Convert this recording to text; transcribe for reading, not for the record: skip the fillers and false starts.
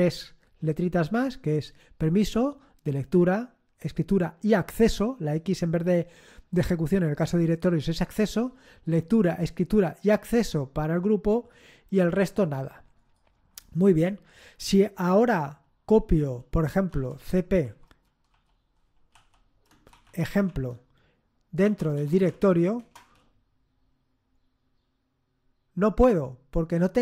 3 letritas más, que es permiso de lectura, escritura y acceso. La X en vez de ejecución en el caso de directorios es acceso, lectura, escritura y acceso para el grupo y el resto nada. Muy bien, si ahora copio, por ejemplo, cp ejemplo dentro del directorio, no puedo porque no tengo